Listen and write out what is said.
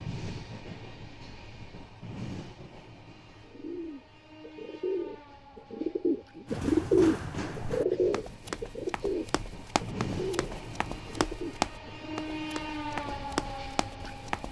(no speech)